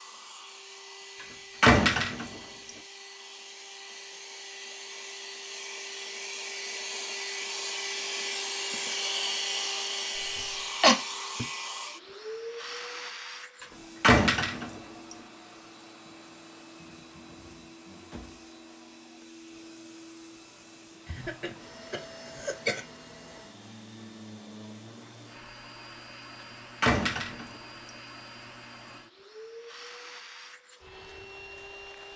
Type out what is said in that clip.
(no speech)